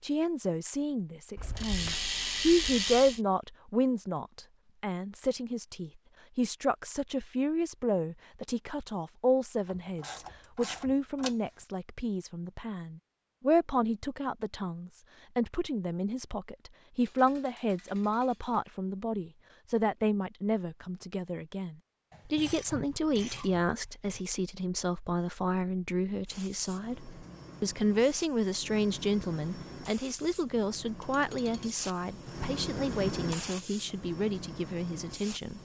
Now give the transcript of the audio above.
Chienzo, seeing this, exclaimed, "He who dares not wins not," and, setting his teeth, he struck such a furious blow that he cut off all 7 heads, which flew from the necks like peas from the pan. Whereupon he took out the tongues, and putting them in his pocket, he flung the heads a mile apart from the body, so that they might never come together again. "Did you get something to eat?" he asked, as he seated himself by the fire and drew her to his side. He was conversing with a strange gentleman, and his little girl stood quietly at his side, patiently waiting until he should be ready to give her his attention.